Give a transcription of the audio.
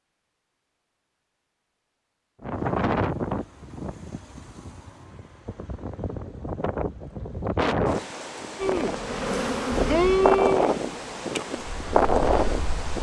(no speech)